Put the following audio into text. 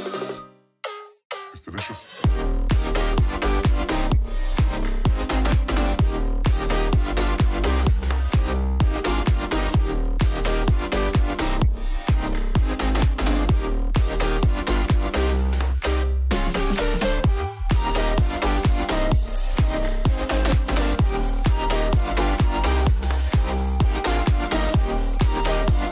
It's delicious.